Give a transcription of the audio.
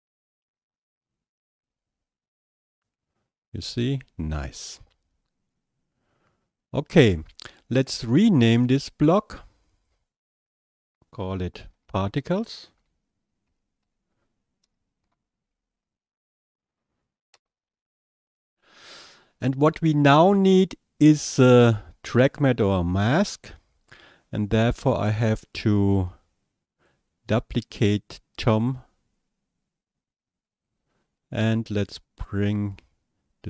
You see? Nice. Okay, let's rename this block. Call it particles. And what we now need is a track matte or a mask. And therefore I have to duplicate Tom. And let's bring the